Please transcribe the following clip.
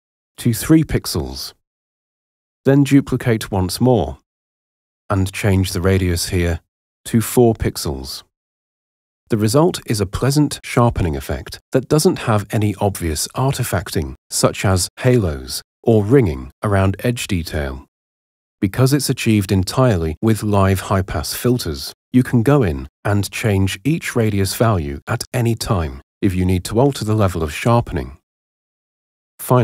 to 3 pixels. Then duplicate once more and change the radius here to 4 pixels. The result is a pleasant sharpening effect that doesn't have any obvious artifacting, such as halos or ringing around edge detail. Because it's achieved entirely with live high-pass filters, you can go in and change each radius value at any time if you need to alter the level of sharpening. Finally,